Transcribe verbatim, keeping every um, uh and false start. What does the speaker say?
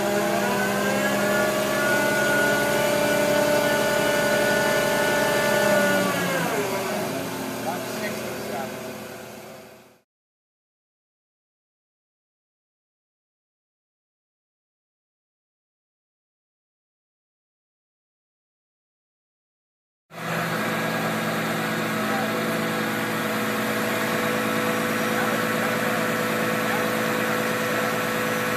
(no speech)